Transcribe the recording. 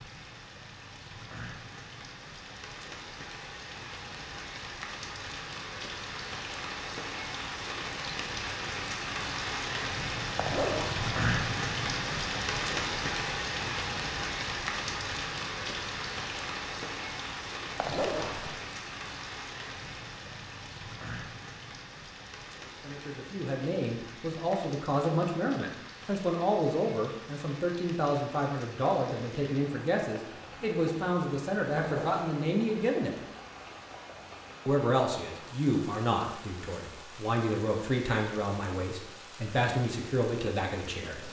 The few had named was also the cause of much merriment, since when all was over, and some $13,500 had been taken in for guesses, it was found that the senator had forgotten the name he had given it. Whoever else is, you are not, he retorted, winding the rope 3 times around my waist and fastening me securely to the back of the chair.